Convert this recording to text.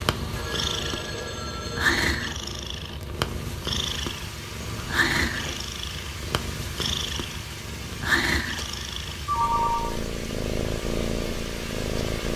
(no speech)